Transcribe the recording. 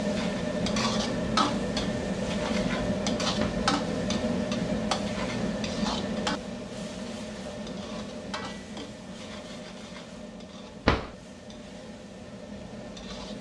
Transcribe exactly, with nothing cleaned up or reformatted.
(no speech)